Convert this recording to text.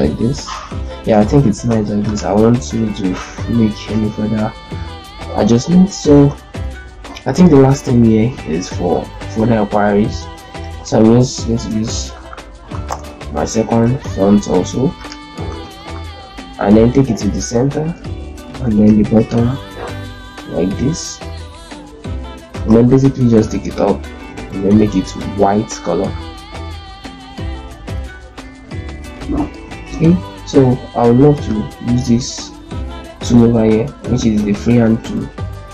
like this. Yeah, I think it's nice like this. I want to make any further adjustments. So I think the last thing here is for further inquiries. So I'm just going to use my second font also, and then take it to the center, and then the bottom like this, and then basically just take it up and then make it white color. Okay, so I would love to use this tool over here, which is the freehand tool.